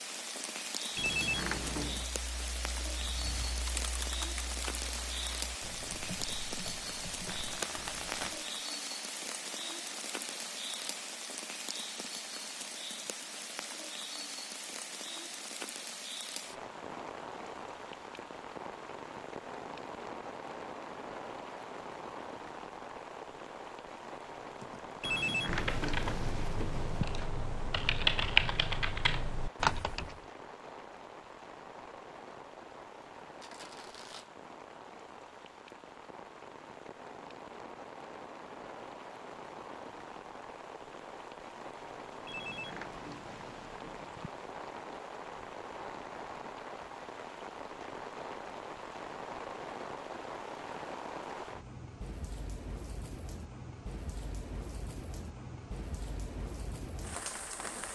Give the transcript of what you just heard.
(no speech)